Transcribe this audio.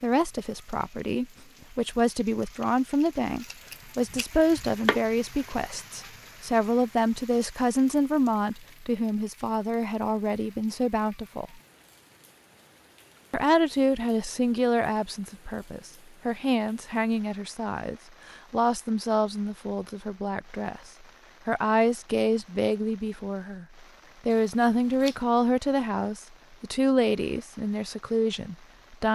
The rest of his property, which was to be withdrawn from the bank, was disposed of in various bequests, several of them to those cousins in Vermont to whom his father had already been so bountiful. Her attitude had a singular absence of purpose. Her hands, hanging at her sides, lost themselves in the folds of her black dress. Her eyes gazed vaguely before her. There was nothing to recall her to the house. The two ladies, in their seclusion,